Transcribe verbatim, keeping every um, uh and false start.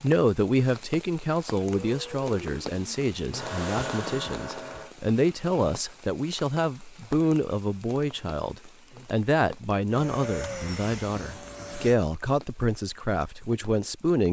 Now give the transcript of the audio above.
Know that we have taken counsel with the astrologers and sages and mathematicians, and they tell us that we shall have boon of a boy child, and that by none other than thy daughter." Gael caught the prince's craft, which went spooning